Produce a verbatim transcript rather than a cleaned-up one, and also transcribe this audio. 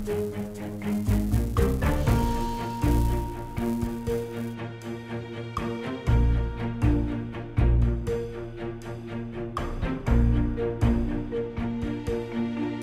(no speech)